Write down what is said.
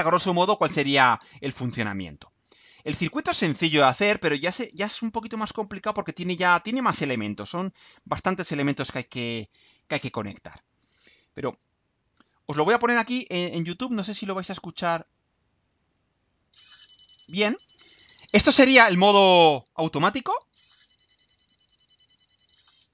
a grosso modo cuál sería el funcionamiento. El circuito es sencillo de hacer, pero ya es un poquito más complicado porque tiene más elementos. Son bastantes elementos que hay que conectar. Pero os lo voy a poner aquí en YouTube. No sé si lo vais a escuchar bien. Esto sería el modo automático.